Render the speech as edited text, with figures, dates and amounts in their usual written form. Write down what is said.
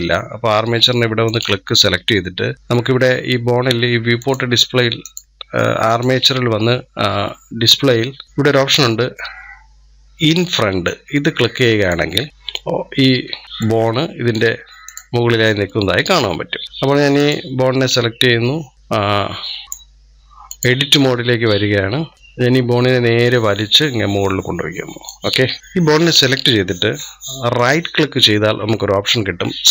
ഇല്ല. അപ്പോൾ ആർമേച്ചറിനെ ഇവിടെ ഒന്ന് ക്ലിക്ക് സെലക്ട് ചെയ്തിട്ട് നമുക്കിവിടെ ഈ ബോണിൽ ഈ വ്യൂ പോർട്ട് ഡിസ്പ്ലേയിൽ ആർമേച്ചറിൽ വന്ന് ഡിസ്പ്ലേയിൽ ഇവിടെ ഒരു ഓപ്ഷൻ ഉണ്ട് ഇൻ ഫ്രണ്ട്. ഇത് ക്ലിക്ക് ചെയ്യുകയാണെങ്കിൽ ഈ ബോണ് ഇതിൻ്റെ മുകളിലായി നിൽക്കുന്നതായി കാണാൻ പറ്റും. അപ്പോൾ ഞാൻ ഈ ബോണിനെ സെലക്ട് ചെയ്യുന്നു, എഡിറ്റ് മോഡിലേക്ക് വരികയാണ്. ഞാൻ ഈ ബോണിനെ നേരെ വലിച്ച് ഇങ്ങനെ മുകളിൽ കൊണ്ടുവയ്ക്കുന്നു. ഓക്കെ, ഈ ബോണിനെ സെലക്ട് ചെയ്തിട്ട് റൈറ്റ് ക്ലിക്ക് ചെയ്താൽ നമുക്കൊരു ഓപ്ഷൻ കിട്ടും